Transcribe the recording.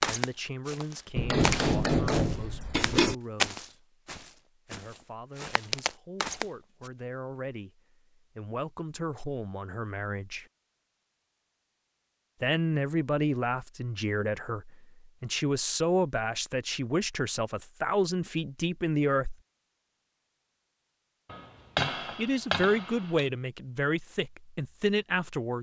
Then the Chamberlains came and brought her the most beautiful rose, and her father and his whole court were there already, and welcomed her home on her marriage. Then everybody laughed and jeered at her, and she was so abashed that she wished herself 1,000 feet deep in the earth. It is a very good way to make it very thick and thin it afterwards.